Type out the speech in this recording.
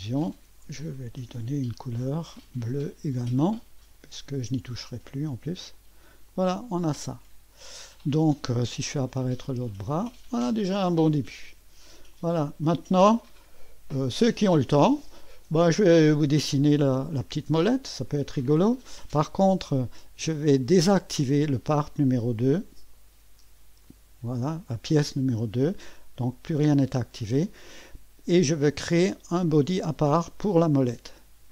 Je vais lui donner une couleur bleue également, puisque je n'y toucherai plus en plus. Voilà, on a ça. Donc, si je fais apparaître l'autre bras, on a déjà un bon début. Voilà, maintenant, ceux qui ont le temps, je vais vous dessiner la petite molette, ça peut être rigolo. Par contre, je vais désactiver le part numéro 2. Voilà, la pièce numéro 2. Donc, plus rien n'est activé. Et je vais créer un body à part pour la molette.